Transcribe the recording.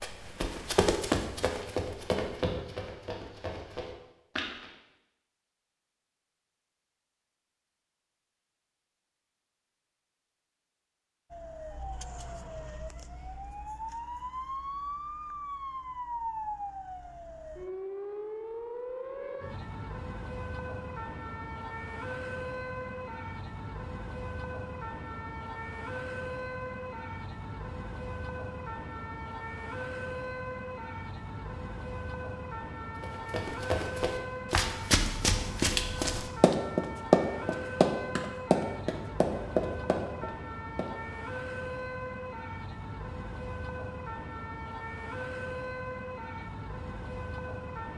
(no speech)